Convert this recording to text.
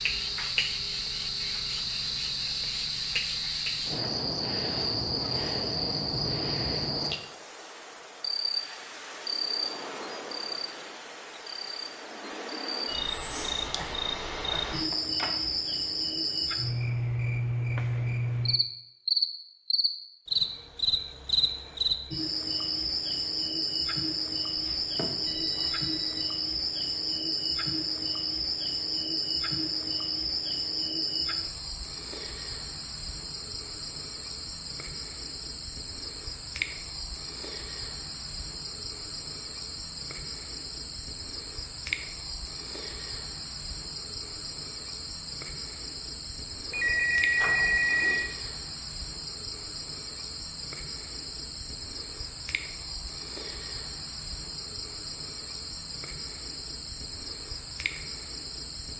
(no speech)